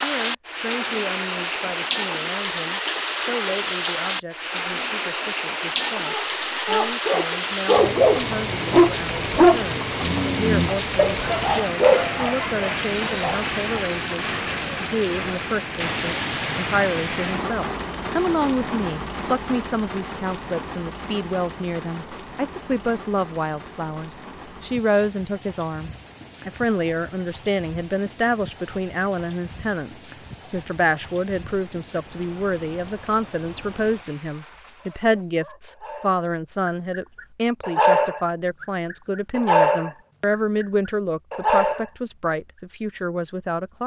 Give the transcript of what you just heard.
Here, strangely unmoved by the scene around him, so lately the object of his superstitious distrust, Harry Strange now hardly for hours returned. Here, more strange than still, he looked on a change in the household arrangements, due, in the first instance, entirely to himself. Come along with me. Pluck me some of these cowslips and the speedwells near them. I think we both love wildflowers. She rose and took his arm. A friendlier understanding had been established between Alan and his tenants. Mr. Bashwood had proved himself to be worthy of the confidence reposed in him. The Pedgifts, father and son, had amply justified their client's good opinion of them. Wherever Midwinter looked, the prospect was bright, the future was without a cloud.